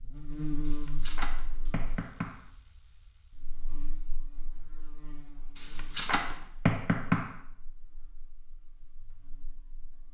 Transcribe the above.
(no speech)